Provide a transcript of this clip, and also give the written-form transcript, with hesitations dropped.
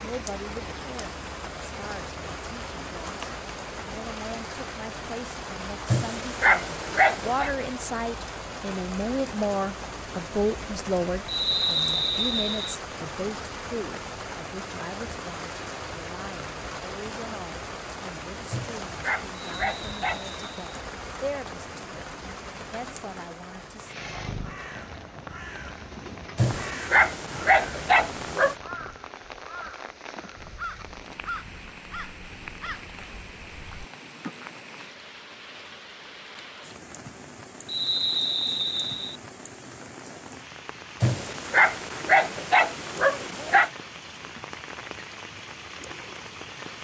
Nobody would care. Stars were teaching girls. Another man took my place and next Sunday came. Water in sight. In a moment more a boat was lowered, and in a few minutes the boat's crew, of which I was one, were lying, clothes and all, in a little stream that came down from the hills above. There, Mr. Burton, that's what I wanted to see.